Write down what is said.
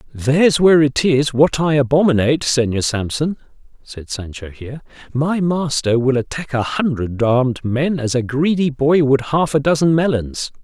"There's where it is what I abominate, Señor Samson," said Sancho here. "My master will attack 100 armed men as a greedy boy would 6 melons.